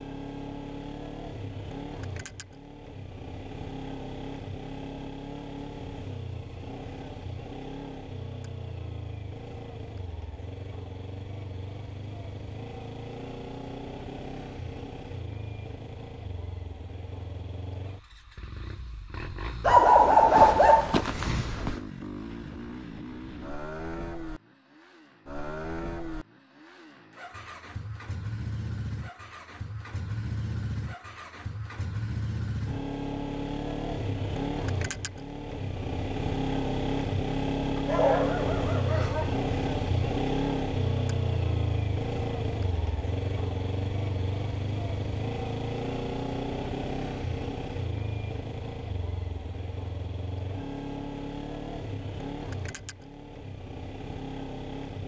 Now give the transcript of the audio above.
(no speech)